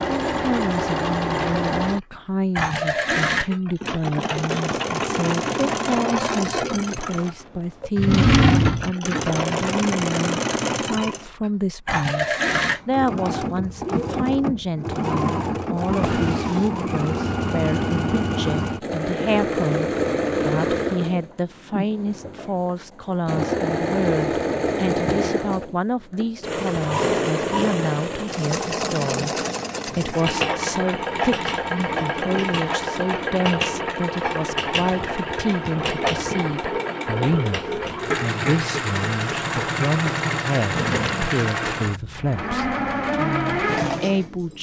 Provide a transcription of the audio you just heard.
Sometimes when I kind of pretend to go out and say the house has been placed by thieves on the boundary line out from this place. There was once a fine gentleman, all of whose movements were a wig and a hair comb, but he had the finest false collars in the world, and it is about one of these collars that we are now to hear a story. It was so thick and the foliage so dense that it was quite fatiguing to proceed. True enough, at this moment the front of the head appeared through the flaps. Abu